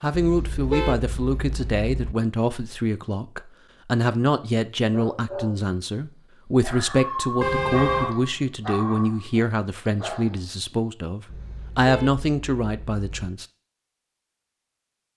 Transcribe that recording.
Having wrote fully by the felucca today that went off at 3 o'clock, and have not yet General Acton's answer, with respect to what the court would wish you to do when you hear how the French fleet is disposed of, I have nothing to write by the translator.